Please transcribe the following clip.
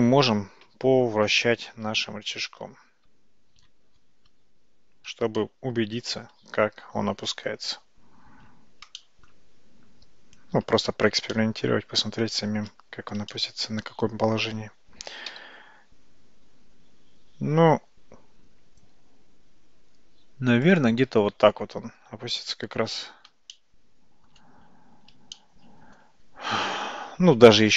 можем повращать нашим рычажком, чтобы убедиться, как он опускается. Ну, просто проэкспериментировать, посмотреть самим, как он опустится, на каком положении. Ну, наверное, где-то вот так вот он опустится как раз. Ну, даже еще